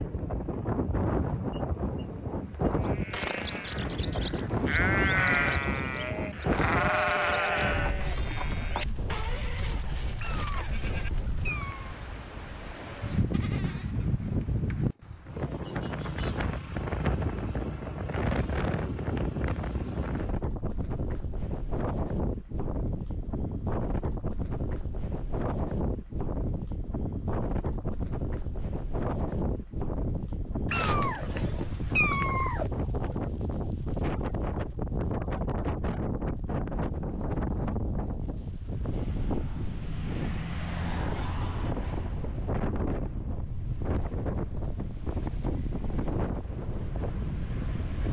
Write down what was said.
(no speech)